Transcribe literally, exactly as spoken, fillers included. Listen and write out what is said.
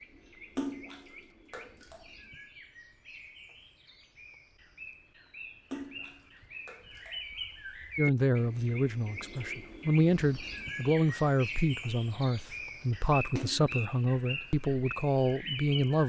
Here and there of the original expression. When we entered, a glowing fire of peat was on the hearth, and the pot with the supper hung over it. People would call being in love